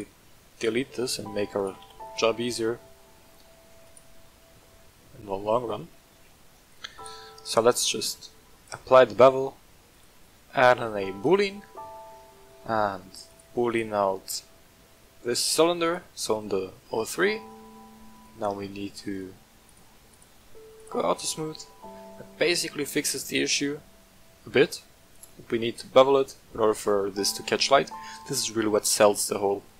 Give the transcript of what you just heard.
delete this and make our job easier in the long run. So let's just apply the bevel, add in a boolean, and boolean out this cylinder, so on the O3. Now we need to go auto smooth. That basically fixes the issue a bit. We need to bevel it in order for this to catch light. This is really what sells the whole